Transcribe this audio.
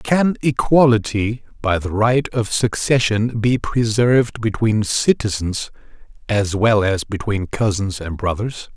Can equality by the right of succession be preserved between citizens as well as between cousins and brothers?